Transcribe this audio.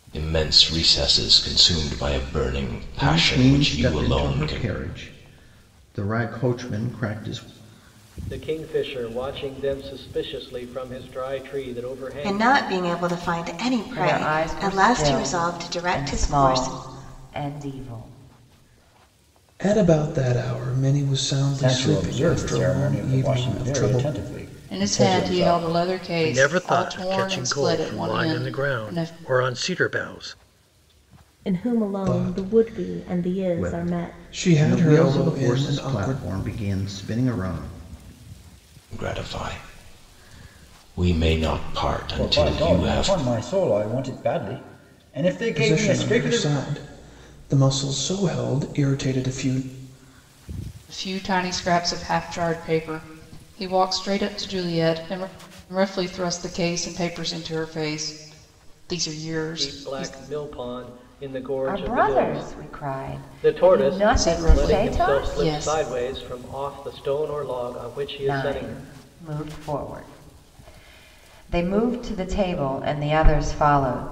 Immense recesses consumed by a burning passion which you alone can... carriage. The rag coachman cracked his... The kingfisher, watching them suspiciously from his dry tree that overhangs... And not being able to find any prey, at last he resolved to direct his course... and evil. At about that hour, Minnie was soundly sleeping after a long evening of trouble. In his hand he held a leather case, never thought of catching gold from lying on the ground or on cedar boughs. In whom alone the would-be and the is are met. She had her elbow in the horse's platform began spinning around. Gratify. We may not part until you have... Upon my soul, I want it badly. And if they gave me a side, the muscles so held irritated a few tiny scraps of half-charred paper. He walked straight up to Juliet and roughly thrust the case and papers into her face. These are yours. Deep black mill pond in the gorge of the brothers, we cried. The tortoise, letting himself slip sideways from off the stone or log on which he is setting her. Moved forward. They moved to the table, and the others followed.